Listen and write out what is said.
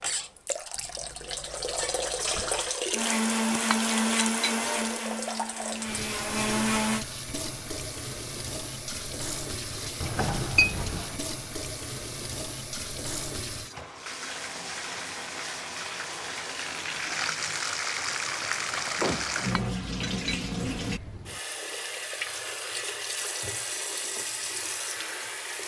(no speech)